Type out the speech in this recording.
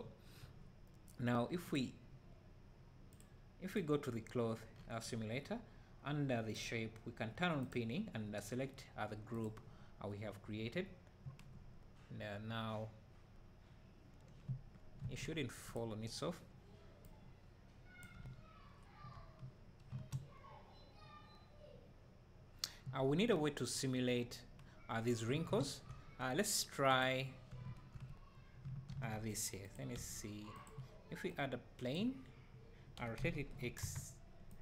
Now if we go to the cloth simulator, under the shape we can turn on pinning and select the group we have created. Now it shouldn't fall on itself. We need a way to simulate these wrinkles. Let's try this here. Let me see if we add a plane, rotate it X